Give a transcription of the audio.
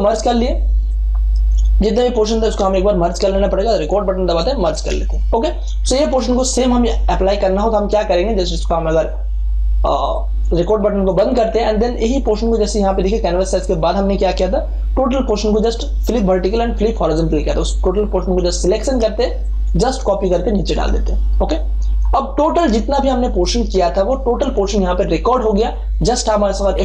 मर्ज कर लिए, जितने भी पोर्शन थे उसको हम एक बार मर्ज कर लेना पड़ेगा, रिकॉर्ड बटन दबाते हैं, मर्ज कर लेते हैं। ओके, सो ये पोर्शन को सेम हम अप्लाई करना हो तो हम क्या करेंगे, जैसे इसको हम अगर रिकॉर्ड बटन को बंद करते हैं एंड देन यही पोर्शन को जैसे यहाँ पे देखिए कैनवस साइज के बाद हमने क्या किया था, टोटल पोर्शन को just flip vertical and flip horizontal किया था। उस टोटल पोर्शन को जस्ट सिलेक्शन करते हैं, जस्ट कॉपी करके नीचे डाल देते हैं। ओके, अब टोटल जितना भी हमने पोर्शन किया था वो टोटल पोर्शन यहाँ पे रिकॉर्ड हो गया। जस्ट हम